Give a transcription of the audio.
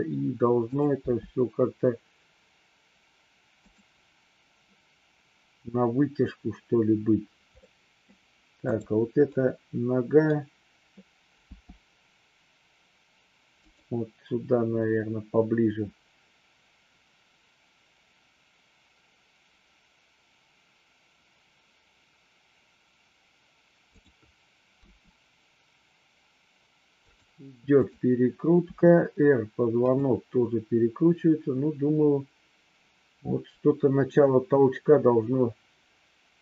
И должно это все как-то на вытяжку, что ли, быть. Так, а вот эта нога вот сюда, наверное, поближе. Идет перекрутка, R позвонок тоже перекручивается. Ну, думаю, вот что-то начало толчка должно